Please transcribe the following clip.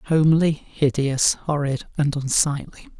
homely, hideous, horrid, and unsightly.